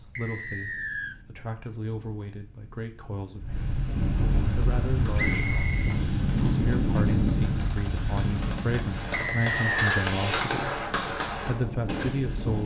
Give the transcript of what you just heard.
little face, attractively overweighted by great coils of hair, and with a rather large mouth, whose mere parting seemed to breathe upon you the fragrance of frankness and generosity, had the fastidious soul